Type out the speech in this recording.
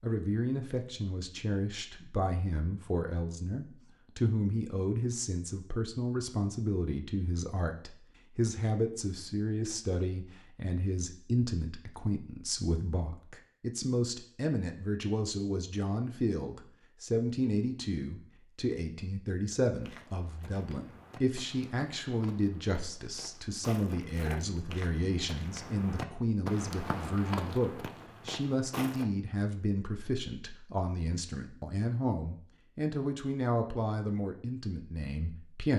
A revering affection was cherished by him for Elsner, to whom he owed his sense of personal responsibility to his art, his habits of serious study, and his intimate acquaintance with Bach. Its most eminent virtuoso was John Field, 1782 to 1837, of Dublin. If she actually did justice to some of the airs with variations in the Queen Elizabeth version book, she must indeed have been proficient on the instrument and home, and to which we now apply the more intimate name piano.